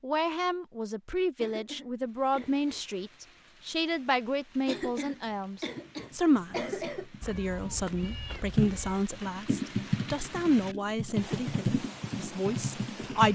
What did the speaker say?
Wareham was a pretty village with a broad main street, shaded by great maples and elms. Sir Miles, said the Earl suddenly, breaking the silence at last, dost thou know why I sent for thee hither? This voice